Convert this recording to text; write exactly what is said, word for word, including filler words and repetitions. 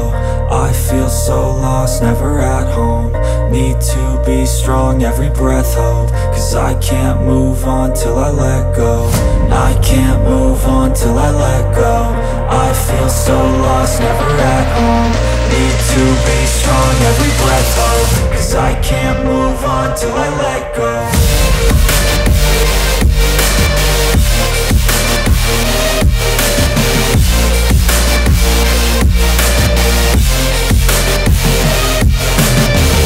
I feel so lost, never at home. Need to be strong, every breath hold. Cause I can't move on till I let go. I can't move on till I let go. I feel so lost, never at home. Need to be strong, every breath hold. Cause I can't move on till I let go.